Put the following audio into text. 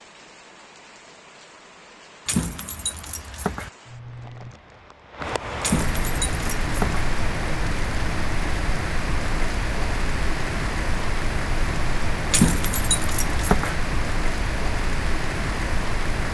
(no speech)